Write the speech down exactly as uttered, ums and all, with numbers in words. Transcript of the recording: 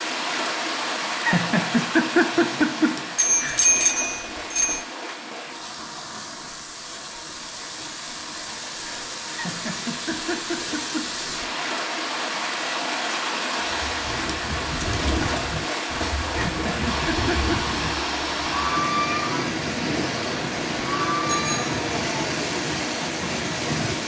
(no speech)